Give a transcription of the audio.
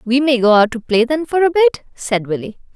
"We may go out to play then for a bit," said Willy.